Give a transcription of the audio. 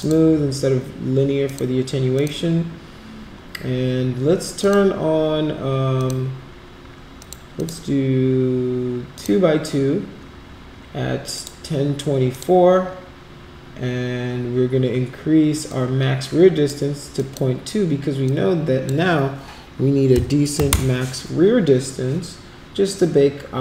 smooth instead of linear for the attenuation. And let's turn on, let's do 2x2 at 1024, and we're going to increase our max rear distance to 0.2 because we know that now we need a decent max rear distance just to bake